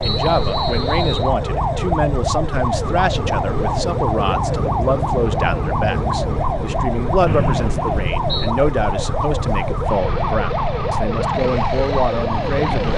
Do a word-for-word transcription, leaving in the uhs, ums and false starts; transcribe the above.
In Java, when rain is wanted, two men will sometimes thrash each other with supple rods till the blood flows down their backs. The streaming blood represents the rain, and no doubt is supposed to make it fall on the ground, so they must go and pour water on the graves of the